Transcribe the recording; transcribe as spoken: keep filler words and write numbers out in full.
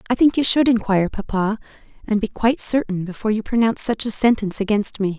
I think you should inquire, Papa, and be quite certain before you pronounce such a sentence against me.